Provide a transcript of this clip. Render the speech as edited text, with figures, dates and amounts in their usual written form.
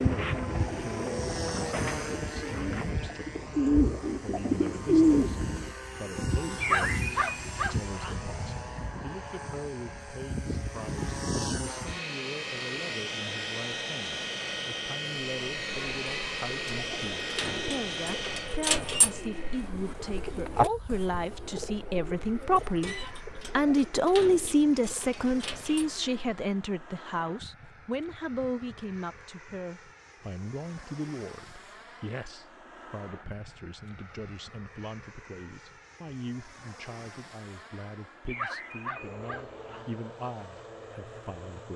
Felt as if it would take her all her life to see everything properly. And it only seemed a second since she had entered the house when Habohi came up to her. "I am going to the Lord." "Yes," cried the pastors and the judges and philanthropic ladies. "My youth and childhood I was glad of pig's food, but now even I have found grace."